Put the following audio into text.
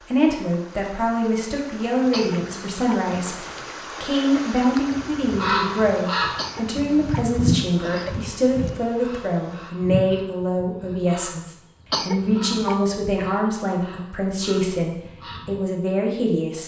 An antelope that probably mistook the yellow radiance for sunrise came bounding fleetingly through the grove. Entering the presence chamber, he stood at the foot of the throne and neighed a low obeisance, and reaching almost within arm's length of Prince Jason, it was very hideous.